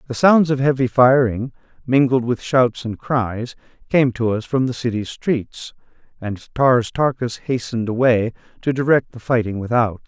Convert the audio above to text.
The sounds of heavy firing, mingled with shouts and cries, came to us from the city's streets, and Tars Tarkas hastened away to direct the fighting without.